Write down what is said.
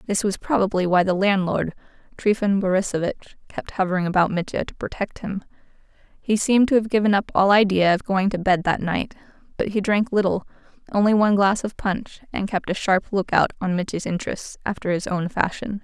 This was probably why the landlord, Trifon Borisovich, kept hovering about Mitya to protect him. He seemed to have given up all idea of going to bed that night, but he drank little, only 1 glass of punch, and kept a sharp lookout on Mitya's interests after his own fashion.